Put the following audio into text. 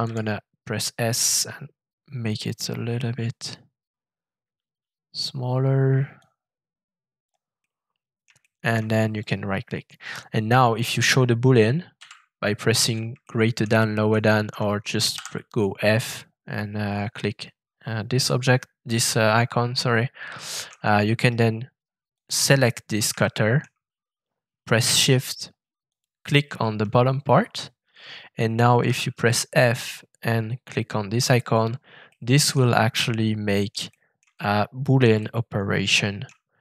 I'm gonna press S and make it a little bit smaller. And then you can right click. And now if you show the Boolean by pressing greater than, lower than, or just go F and click this object, this icon, sorry, you can then select this cutter, press Shift, click on the bottom part. And now if you press F and click on this icon, this will actually make a Boolean operation